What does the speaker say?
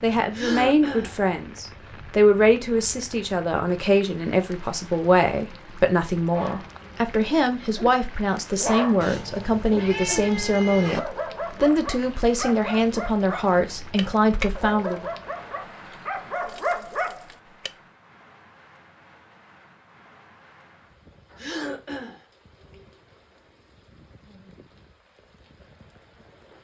They had remained good friends. They were ready to assist each other on occasion in every possible way, but nothing more. After him, his wife pronounced the same words, accompanied with the same ceremonial. Then the two, placing their hands upon their hearts, inclined profoundly.